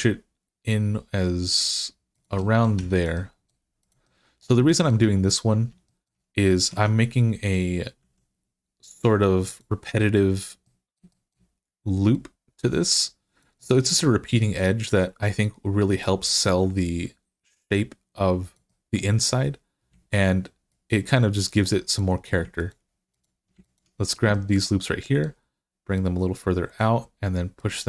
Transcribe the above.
it in as around there. So the reason I'm doing this one is I'm making a sort of repetitive loop to this. So it's just a repeating edge that I think really helps sell the shape of the inside, and it kind of just gives it some more character. Let's grab these loops right here, bring them a little further out, and then push